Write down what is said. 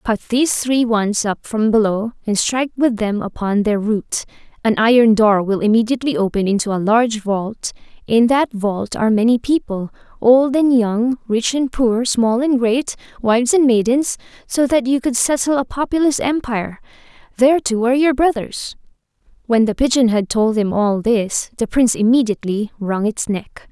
Pluck these 3 wands up from below and strike with them upon their root. An iron door will immediately open into a large vault. In that vault are many people, old and young, rich and poor, small and great, wives and maidens, so that you could settle a populous empire. There too are your brothers." When the pigeon had told him all this, the prince immediately wrung its neck.